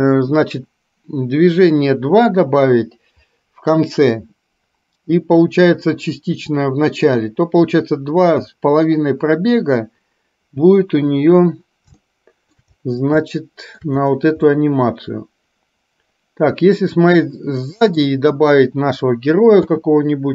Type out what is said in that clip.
Значит, движение 2 добавить в конце. И получается частично в начале. То получается 2,5 пробега будет у нее, значит, на вот эту анимацию. Так, если смотреть сзади и добавить нашего героя какого-нибудь.